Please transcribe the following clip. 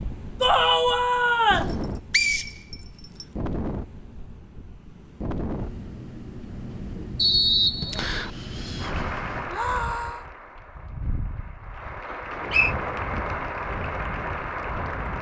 Boa!